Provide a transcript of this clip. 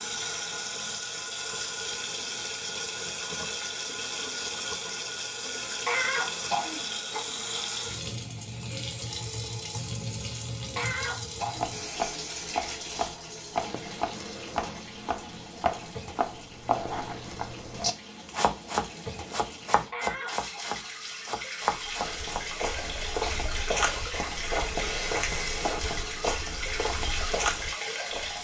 (no speech)